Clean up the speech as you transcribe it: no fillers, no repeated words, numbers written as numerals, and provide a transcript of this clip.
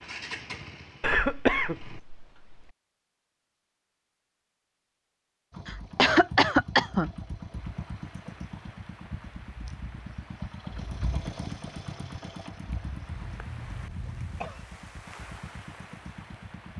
(no speech)